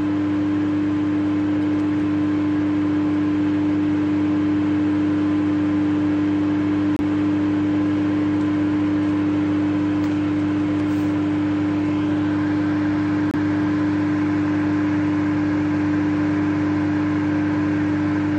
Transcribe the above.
(no speech)